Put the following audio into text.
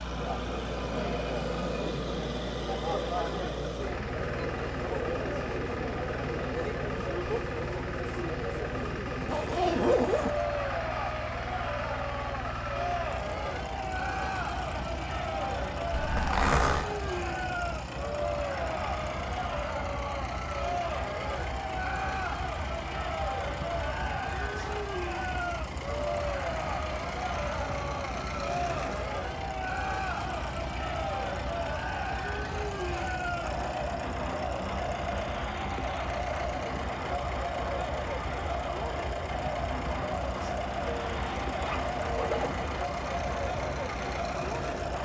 (no speech)